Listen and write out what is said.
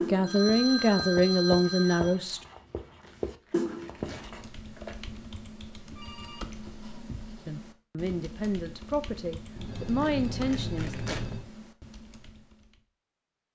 Gathering, gathering along the narrow of independent property, but my intention is